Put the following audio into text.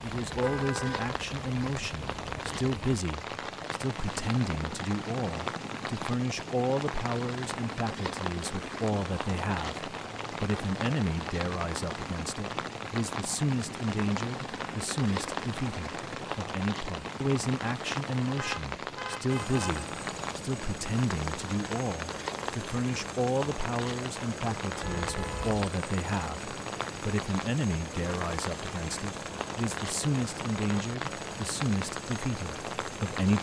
He was always in action and motion, still busy, still pretending to do all, to furnish all the powers and faculties with all that they have. But if an enemy dare rise up against it, it is the soonest endangered, the soonest defeated of any plot. Always in action and motion, still busy, still pretending to do all, to furnish all the powers and faculties with all that they have. But if an enemy dare rise up against it, it is the soonest endangered, the soonest defeated of any